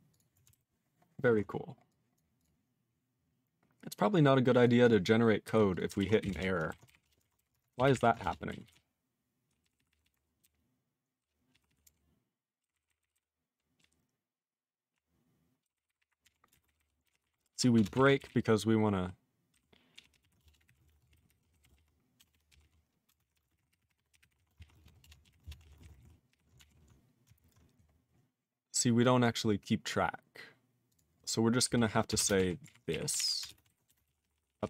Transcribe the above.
Very cool. It's probably not a good idea to generate code if we hit an error. Why is that happening? See, we break because we want to... See, we don't actually keep track. So we're just going to have to say this up